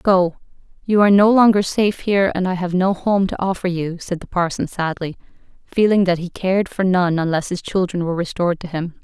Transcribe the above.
Go. You are no longer safe here, and I have no home to offer you, said the parson sadly, feeling that he cared for none unless his children were restored to him.